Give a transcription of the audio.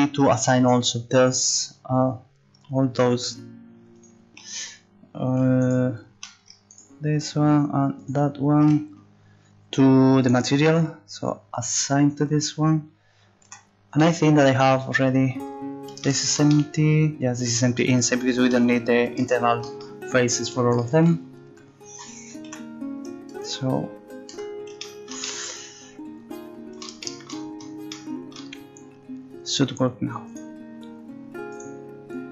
to assign also this all those this one and that one to the material, so assign to this one. And I think that I have already, this is empty, yes, this is empty inside because we don't need the internal faces for all of them. So should work now.